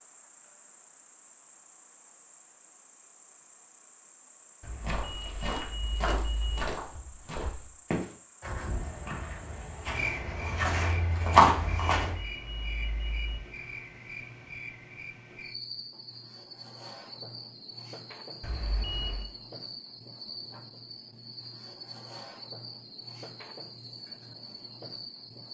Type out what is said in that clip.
(no speech)